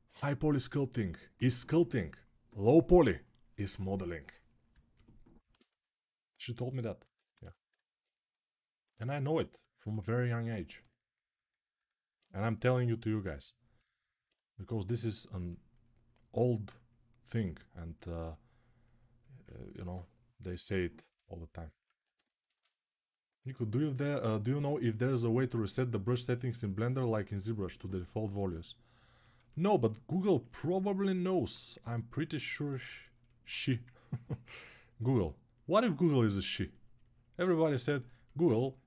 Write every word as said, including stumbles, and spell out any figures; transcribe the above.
High poly sculpting is sculpting. Low poly is modeling. She told me that. Yeah. And I know it from a very young age. And I'm telling you to you guys. Because this is an old thing. And, uh, uh, you know, they say it all the time. Nico, do you, there, uh, do you know if there's a way to reset the brush settings in Blender like in ZBrush to the default values? No, but Google probably knows. I'm pretty sure sh she. Google. What if Google is a she? Everybody said, Google,